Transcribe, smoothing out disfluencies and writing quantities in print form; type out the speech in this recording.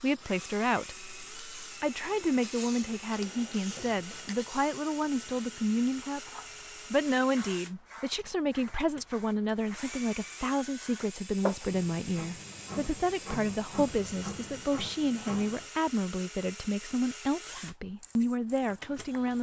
We had placed her out. I tried to make the woman take Hattie Hiki instead, the quiet little one who stole the communion cup. But no, indeed. The chicks are making presents for one another, and something like 1,000 secrets have been whispered in my ear. The pathetic part of the whole business is that both she and Henry were admirably fitted to make someone else happy. And you are there, coasting around